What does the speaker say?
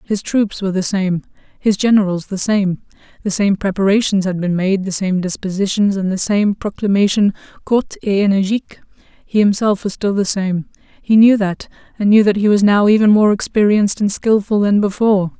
His troops were the same, his generals the same preparations had been made, the same dispositions, and the same proclamation, courte et énergique. He himself was still the same. He knew that, and knew that he was now even more experienced and skillful than before.